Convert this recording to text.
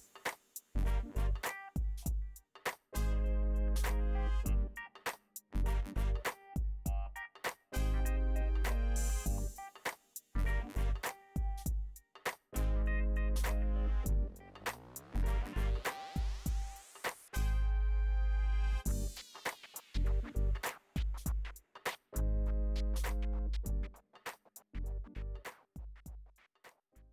(no speech)